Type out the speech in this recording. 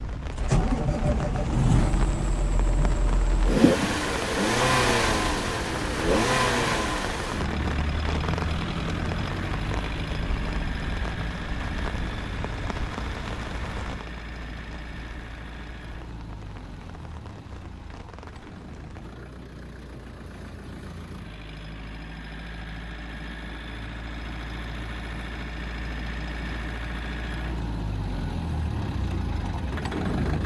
(no speech)